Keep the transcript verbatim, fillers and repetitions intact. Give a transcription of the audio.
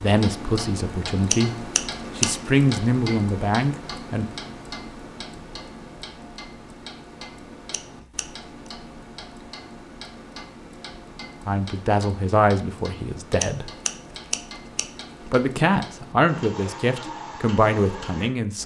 Then is Pussy's opportunity. She springs nimbly on the bank and trying to dazzle his eyes before he is dead. But the cats, armed with this gift, combined with cunning and